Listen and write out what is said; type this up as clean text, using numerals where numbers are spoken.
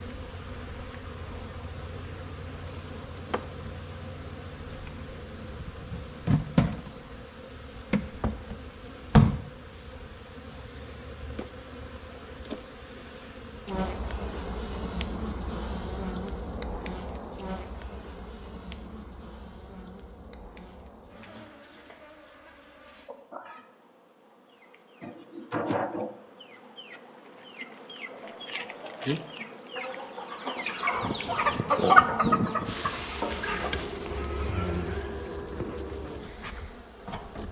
(no speech)